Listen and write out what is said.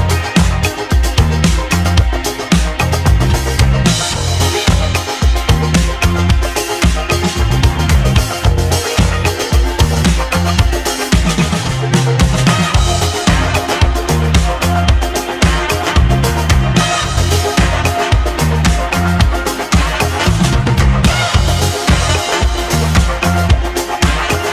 (no speech)